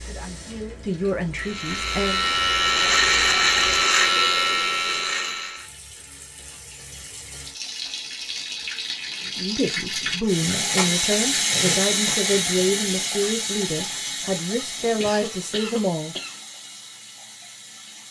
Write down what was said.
Adhere to your entreaties and boom. In return, the guidance of their brave and mysterious leader had risked their lives to save them all.